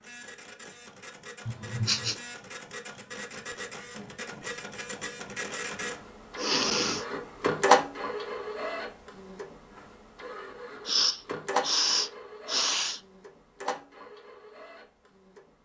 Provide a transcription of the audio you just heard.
(no speech)